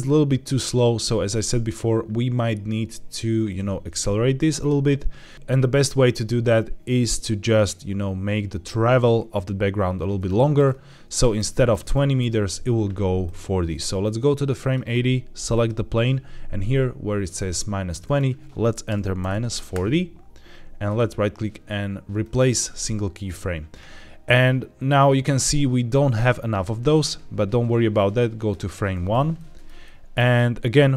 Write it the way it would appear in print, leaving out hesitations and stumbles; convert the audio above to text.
a little bit too slow. So as I said before, we might need to, you know, accelerate this a little bit. And the best way to do that is to just, you know, make the travel of the background a little bit longer. So instead of 20 meters, it will go 40. So let's go to the frame 80, select the plane, and here where it says -20, let's enter -40, and let's right click and replace single keyframe. And now you can see we don't have enough of those, but don't worry about that. Go to frame 1, and again